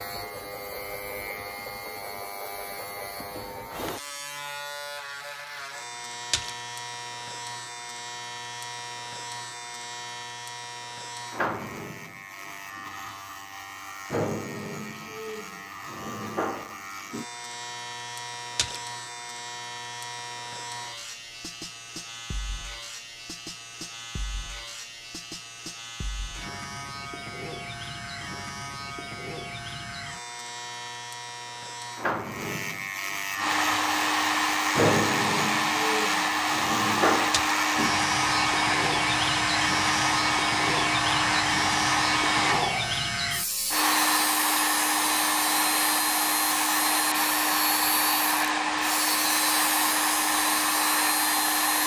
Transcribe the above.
(no speech)